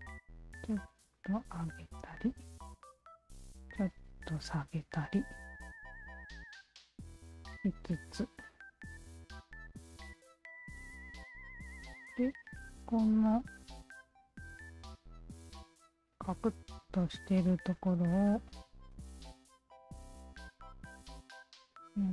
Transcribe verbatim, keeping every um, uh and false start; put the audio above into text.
ちょっと上げたり、ちょっと下げたりしつつ、でこのカクッとしているところを